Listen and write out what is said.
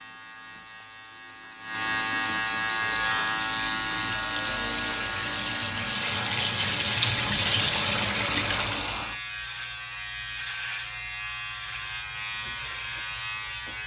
(no speech)